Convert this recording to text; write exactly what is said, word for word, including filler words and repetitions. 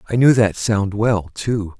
I knew that sound well, too.